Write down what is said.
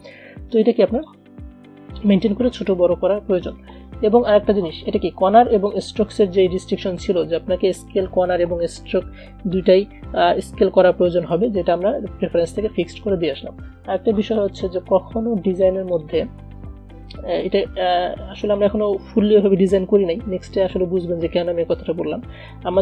তো এটাকে আপনার মেনটেন করে ছোট বড় করা প্রয়োজন। এবং আরেকটা জিনিস, এটা কি কর্নার এবং স্ট্রোকসের যে রিস্ট্রিকশন ছিল যে আপনাকে স্কেল কর্নার এবং স্ট্রোক দুইটাই স্কেল করা প্রয়োজন হবে, যেটা আমরা প্রেফারেন্স থেকে ফিক্সড করে দিয়ে আসলাম। আরেকটা বিষয় হচ্ছে যে কখনো ডিজাইনের মধ্যে এটা আসলে আমরা এখনো ফুললি ভাবে ডিজাইন করি নাই, নেক্সটে আসলে বুঝবেন যে কেন আমি এই কথাটা বললাম।